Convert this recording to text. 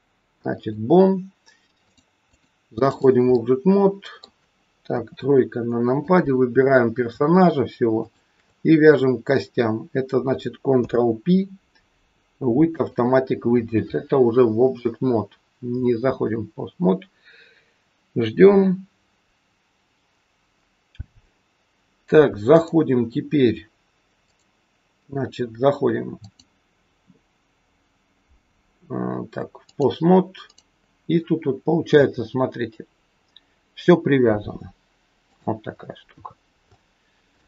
Значит, Bon. Заходим в Object Mode. Так, тройка на нампаде. Выбираем персонажа всего. И вяжем к костям. Это значит Ctrl-P. With Automatic Widget. Это уже в Object Mode. Не заходим в Post Mode. Ждем. Так, заходим теперь. Значит, заходим так, в Post Mode. И тут вот получается, смотрите, все привязано. Вот такая штука.